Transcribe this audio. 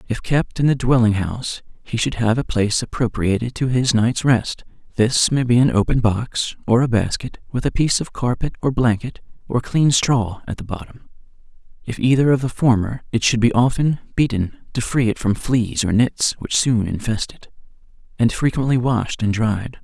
If kept in the dwelling house, he should have a place appropriated to his night's rest. This may be an open box or a basket with a piece of carpet or blanket or clean straw at the bottom. If either of the former, it should be often beaten to free it from fleas or nits which soon infest it, and frequently washed and dried.